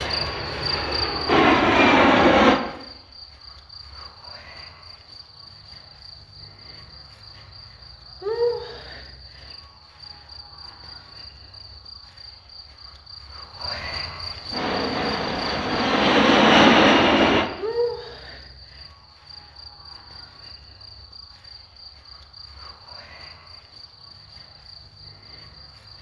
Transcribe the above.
(no speech)